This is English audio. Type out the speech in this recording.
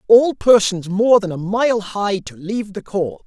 all persons more than a mile high to leave the call.